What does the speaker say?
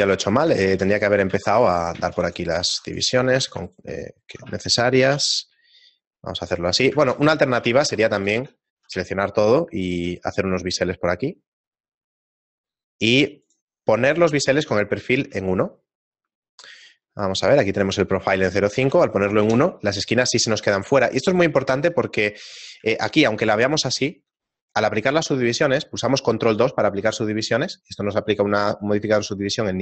Ya lo he hecho mal, tendría que haber empezado a dar por aquí las divisiones necesarias. Vamos a hacerlo así. Bueno, una alternativa sería también seleccionar todo y hacer unos biseles por aquí. Y poner los biseles con el perfil en 1. Vamos a ver, aquí tenemos el profile en 0,5. Al ponerlo en 1, las esquinas sí se nos quedan fuera. Y esto es muy importante porque aquí, aunque la veamos así, al aplicar las subdivisiones, pulsamos control 2 para aplicar subdivisiones. Esto nos aplica una modificador de subdivisión en